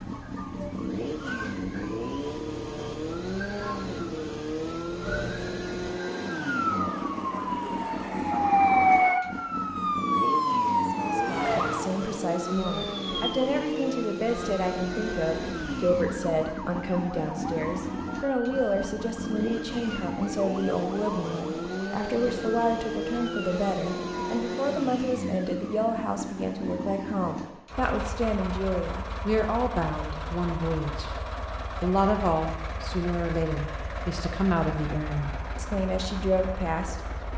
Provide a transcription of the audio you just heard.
Moment. I've done everything to the bedstead I can think of, Gilbert said, on coming downstairs. Colonel Wheeler suggested a new chain top inside the old living room, after which the latter took a turn for the better, and before the month was ended, the yellow house began to look like home, notwithstanding Julia. We are all bound one voyage. The lot of all, sooner or later, is to come out of the area, exclaimed as she drove past.